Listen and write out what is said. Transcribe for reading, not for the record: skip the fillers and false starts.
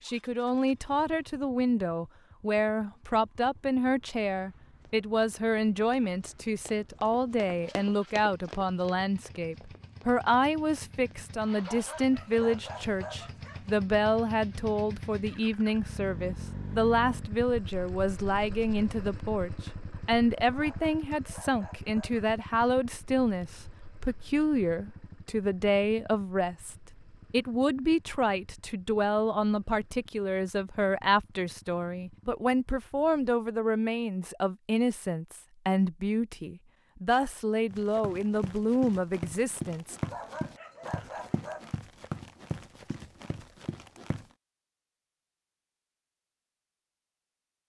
She could only totter to the window, where, propped up in her chair, it was her enjoyment to sit all day and look out upon the landscape. Her eye was fixed on the distant village church. The bell had tolled for the evening service. The last villager was lagging into the porch, and everything had sunk into that hallowed stillness peculiar to the day of rest. It would be trite to dwell on the particulars of her after-story, but when performed over the remains of innocence and beauty, thus laid low in the bloom of existence,